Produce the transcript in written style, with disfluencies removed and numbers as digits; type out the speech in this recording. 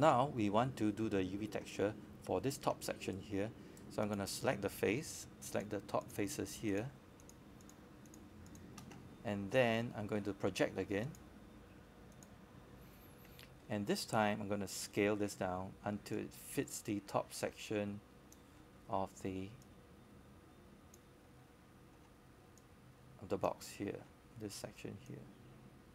Now we want to do the UV texture for this top section here. So I'm going to select the face, select the top faces here, and then I'm going to project again. And this time I'm going to scale this down until it fits the top section of the box here, this section here.